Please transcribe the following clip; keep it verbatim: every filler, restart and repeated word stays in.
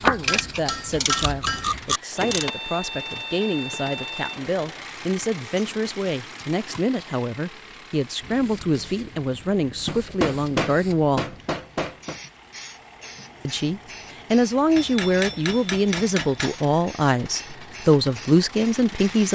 "I'll risk that," said the child, excited at the prospect of gaining the side of Cap'n Bill in this adventurous way. The next minute, however, he had scrambled to his feet and was running swiftly along the garden wall. Said she, "and as long as you wear it you will be invisible to all eyes, those of Blueskins and Pinkies